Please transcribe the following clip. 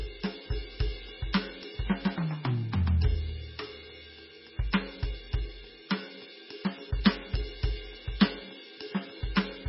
(no speech)